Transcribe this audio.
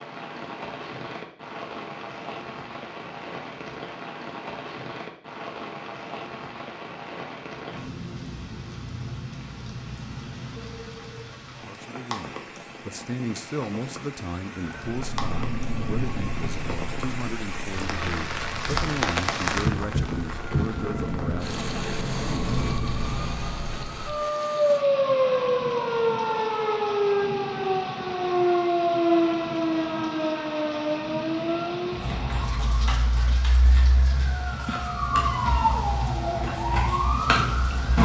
Parts of the room, but standing still most of the time in the cool sky where the heat was above 240 degrees. Nothing wrong must be very wretched in this Hurlgurf of morality.